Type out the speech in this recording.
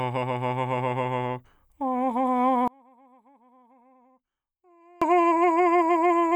(no speech)